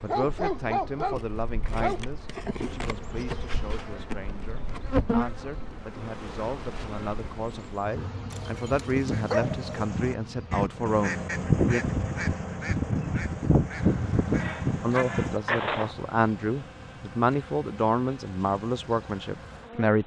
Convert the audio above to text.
But Wilfred thanked him for the loving kindness which he was pleased to show to a stranger, answered that he had resolved upon another course of life, and for that reason had left his country and set out for Rome. Honor of the blessed Apostle Andrew, with manifold adornments and marvelous workmanship, married